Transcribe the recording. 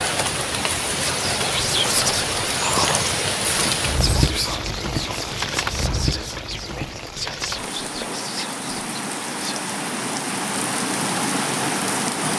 (no speech)